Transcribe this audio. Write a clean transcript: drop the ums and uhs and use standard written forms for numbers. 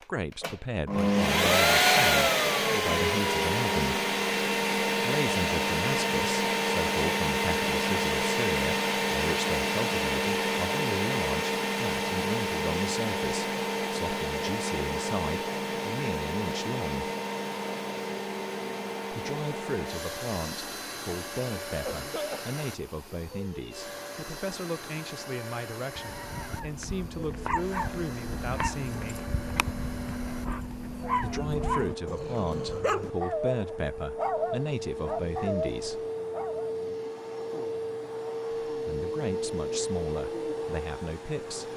grapes prepared by the heat of an oven. Raisins of Damascus, so called from the capital city of Syria, in which they are cultivated, are very large, flat and wrinkled on the surface, soft and juicy inside, and nearly an inch long. The dried fruit of a plant called bird pepper, a native of both Indies. The professor looked anxiously in my direction, and seemed to look through and through me without seeing me. The dried fruit of a plant called bird pepper, a native of both Indies. And the grapes much smaller. They have no pips,